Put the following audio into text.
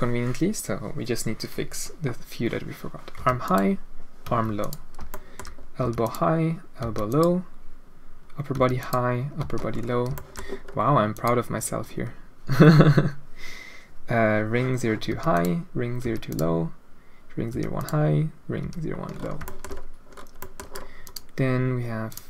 conveniently, so we just need to fix the few that we forgot. Arm high, arm low, elbow high, elbow low, upper body high, upper body low. Wow, I'm proud of myself here. Ring 02 high, ring 02 low, ring 01 high, ring 01 low. Then we have